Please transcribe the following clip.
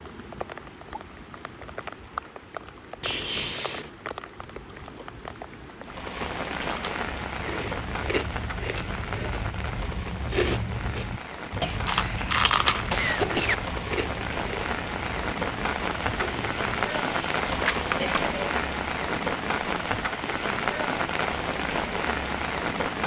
(no speech)